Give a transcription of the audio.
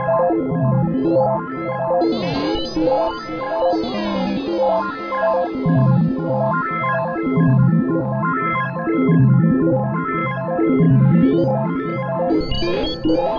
(no speech)